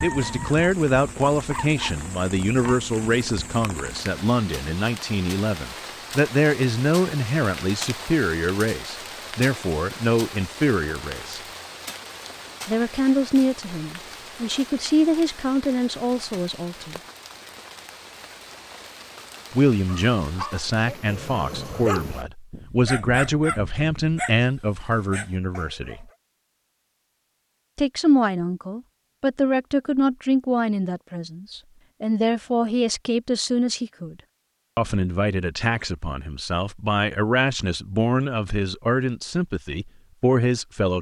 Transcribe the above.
It was declared without qualification by the Universal Races Congress at London in 1911 that there is no inherently superior race, therefore no inferior race. There were candles near to him, and she could see that his countenance also was altered. William Jones, a Sac and Fox quarterblood, was a graduate of Hampton and of Harvard University. "Take some wine, uncle." But the rector could not drink wine in that presence, and therefore he escaped as soon as he could. Often invited attacks upon himself by a rashness born of his ardent sympathy for his fellow